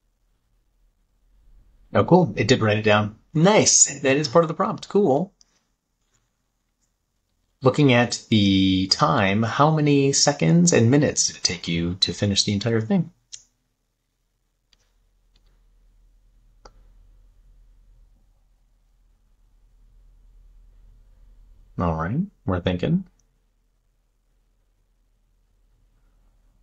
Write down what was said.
Oh, cool. It did write it down. Nice. That is part of the prompt. Cool. Looking at the time, how many seconds and minutes did it take you to finish the entire thing? All right, we're thinking.